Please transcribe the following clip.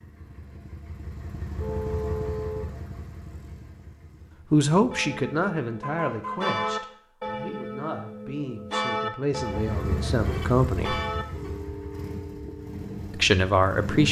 whose hope she could not have entirely quenched, or he would not have beamed so complacently on the assembled company. Of our appreciation